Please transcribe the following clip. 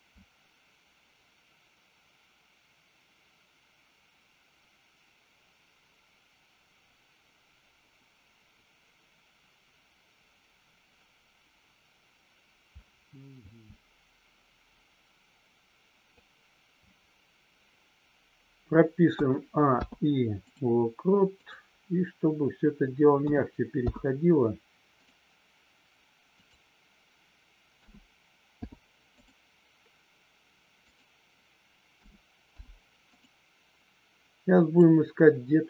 Прописываем А и Crop, и чтобы все это дело мягче переходило, сейчас будем искать где-то